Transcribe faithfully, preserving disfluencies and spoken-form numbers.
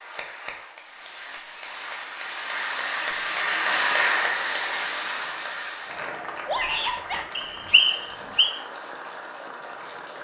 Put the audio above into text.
(no speech)